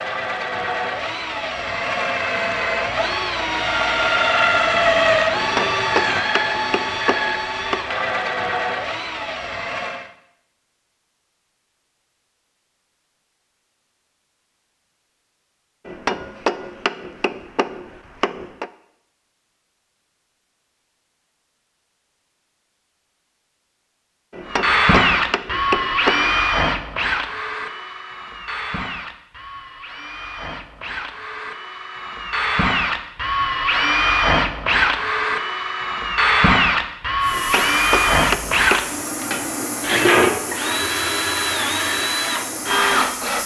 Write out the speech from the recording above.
(no speech)